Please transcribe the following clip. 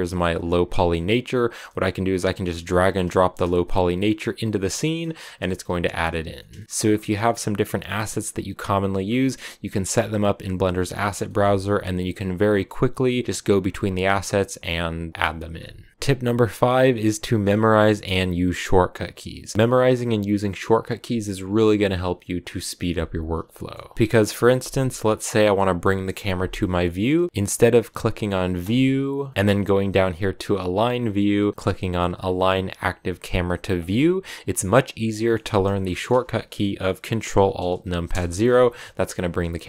Here's my low poly nature. What I can do is I can just drag and drop the low poly nature into the scene and it's going to add it in. So if you have some different assets that you commonly use, you can set them up in Blender's asset browser and then you can very quickly just go between the assets and add them in. Tip number 5 is to memorize and use shortcut keys. Memorizing and using shortcut keys is really going to help you to speed up your workflow. Because for instance, let's say I want to bring the camera to my view. Instead of clicking on view and then going down here to align view, clicking on align active camera to view, it's much easier to learn the shortcut key of Control Alt Numpad 0. That's going to bring the camera